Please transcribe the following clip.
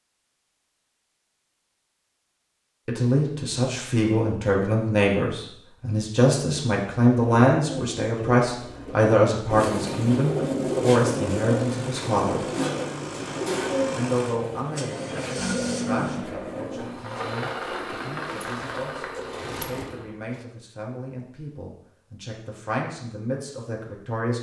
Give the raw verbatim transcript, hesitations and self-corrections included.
It lead to such feeble and turbulent neighbors, and his justice might claim the lands which they oppressed, either as a part of his kingdom, or as the inheritance of his father. And although I, as rational state the remains of his family and people, and check the Franks in the midst of their victorious